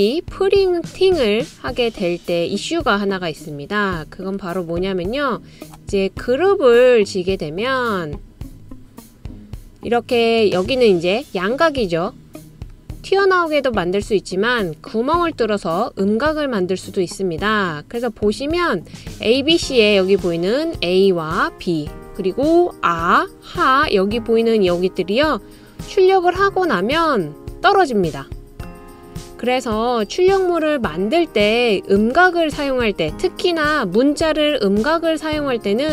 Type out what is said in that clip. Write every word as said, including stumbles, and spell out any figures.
이 프린팅을 하게 될 때 이슈가 하나가 있습니다. 그건 바로 뭐냐면요, 이제 그룹을 지게 되면 이렇게 여기는 이제 양각이죠. 튀어나오게도 만들 수 있지만 구멍을 뚫어서 음각을 만들 수도 있습니다. 그래서 보시면 A, B, C에 여기 보이는 A와 B, 그리고 아, 하, 여기 보이는 여기들이요, 출력을 하고 나면 떨어집니다. 그래서 출력물을 만들 때 음각을 사용할 때, 특히나 문자를 음각을 사용할 때는